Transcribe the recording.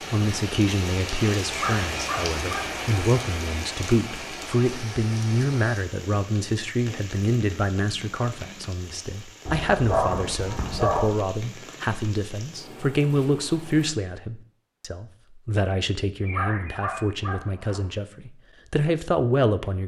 On this occasion they appeared as friends, however, and welcome ones to boot, for it had been a mere matter that Robin's history had been ended by Master Carfax on this day. "I have no father, sir," said poor Robin, half in defence, for Gamewell looked so fiercely at him. "That I should take your name and have fortune with my cousin Geoffrey, that I have thought well upon your